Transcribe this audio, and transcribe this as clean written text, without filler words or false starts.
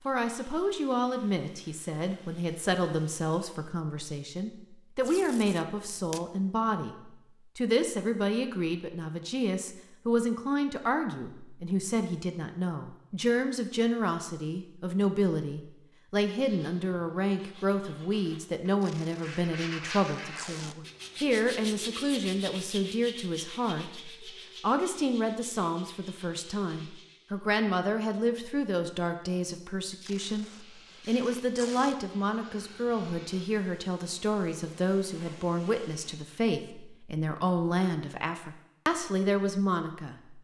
"For I suppose you all admit," he said, when they had settled themselves for conversation, "that we are made up of soul and body." To this everybody agreed but Navigius, who was inclined to argue, and who said he did not know. Germs of generosity, of nobility, lay hidden under a rank growth of weeds that no one had ever been at any trouble to kill. Here, in the seclusion that was so dear to his heart, Augustine read the Psalms for the first time. Her grandmother had lived through those dark days of persecution, and it was the delight of Monica's girlhood to hear her tell the stories of those who had borne witness to the faith in their own land of Africa. Lastly, there was Monica,